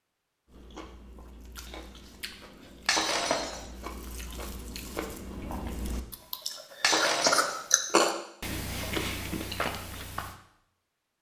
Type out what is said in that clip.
(no speech)